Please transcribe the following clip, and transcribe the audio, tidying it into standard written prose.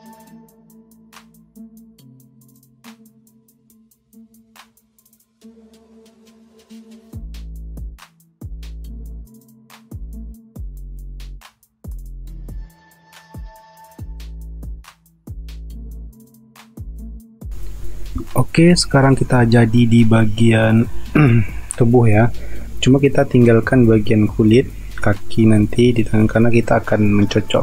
Oke, sekarang kita jadi di bagian tubuh ya. Cuma kita tinggalkan bagian kulit kaki nanti di tangan karena kita akan mencocok